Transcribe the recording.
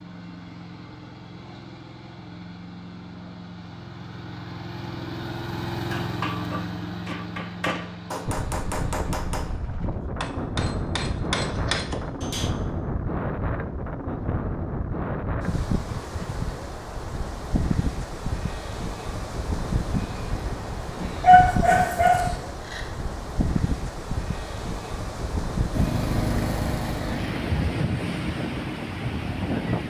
(no speech)